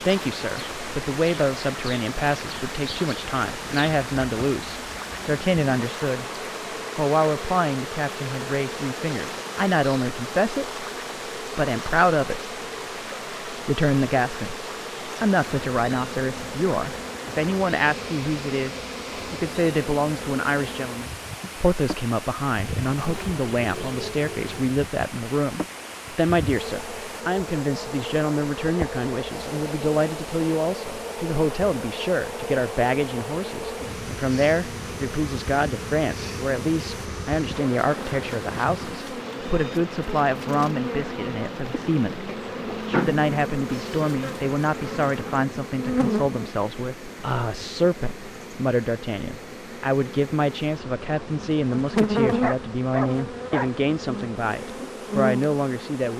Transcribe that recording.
Thank you, sir, but the way by the subterranean passage would take too much time, and I have none to lose. D'Artagnan understood. For while replying, the captain had raised 3 fingers. I not only confess it, but am proud of it, returned the Gascon. I'm not such a rhinoceros as you are. If anyone asks you whose it is, you could say that it belongs to an Irish gentleman. Porthos came up behind, and unhooking the lamp on the staircase, relit that in the room. Then, my dear sir, I am convinced that these gentlemen return your kind wishes, and will be delighted to kill you also. To the hotel, to be sure, to get our baggage and horses. And from there, if it pleases God, to France, where at least I understand the architecture of the houses. Put a good supply of rum and biscuit in it for the seamen. Should the night happen to be stormy, they will not be sorry to find something to console themselves with. Ah, serpent, muttered D'Artagnan. I would give my chance of a captaincy in the Musketeers for that to be my name, even gain something by it, for I no longer see that